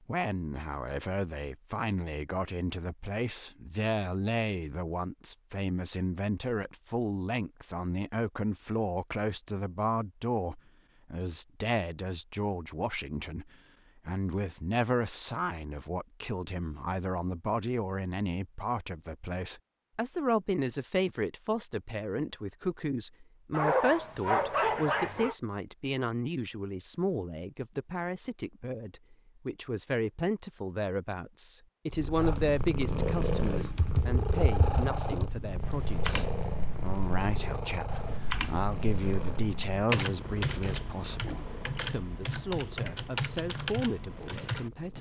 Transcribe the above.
When, however, they finally got into the place, there lay the once famous inventor at full length on the oaken floor close to the barred door, as dead as George Washington, and with never a sign of what killed him either on the body or in any part of the place. As the robin is a favourite foster parent with cuckoos, my first thought was that this might be an unusually small egg of the parasitic bird, which was very plentiful thereabouts. It is one of their biggest customers, and pays nothing for their produce. All right, old chap. I'll give you the details as briefly as possible. Come the slaughter of so formidable a competitor.